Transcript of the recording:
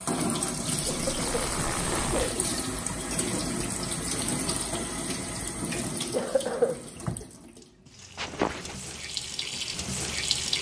(no speech)